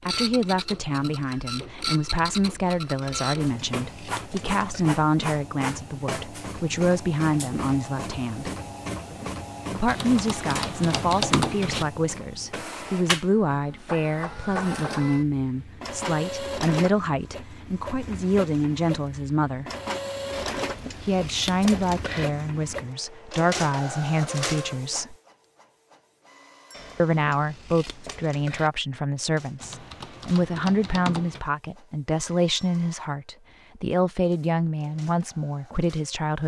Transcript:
After he had left the town behind him and was passing the scattered villas already mentioned, he cast an involuntary glance at the wood, which rose behind them on his left hand. Apart from his disguise and the false and fierce black whiskers, he was a blue-eyed, fair, pleasant-looking young man, slight, and of middle height, and quite as yielding and gentle as his mother. He had shiny black hair and whiskers, dark eyes, and handsome features. For an hour, both dreading interruption from the servants, and with 100 pounds in his pocket and desolation in his heart, the ill-fated young man once more quitted his childhood